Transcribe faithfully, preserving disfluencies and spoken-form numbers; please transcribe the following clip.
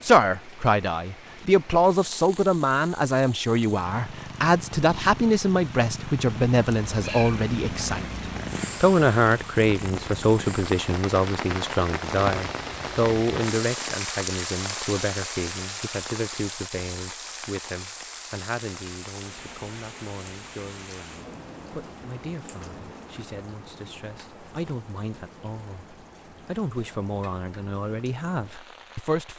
"Sir," cried I, "the applause of so good a man as I am sure you are, adds to that happiness in my breast which your benevolence has already excited." Though in her heart cravings for social position was obviously his strong desire, though in direct antagonism to a better feeling which had hitherto prevailed with him, and had indeed only succumbed that morning during their meal. "But, my dear father," she said, much distressed, "I don't mind at all. I don't wish for more honour than I already have. My first